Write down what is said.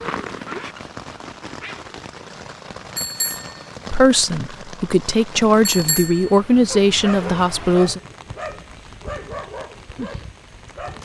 Person who could take charge of the reorganization of the hospitals.